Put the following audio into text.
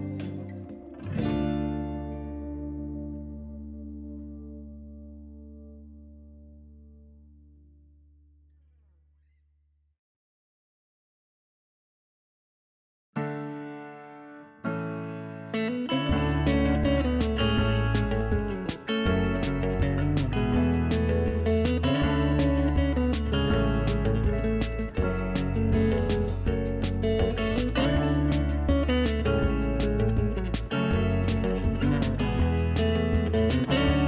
(no speech)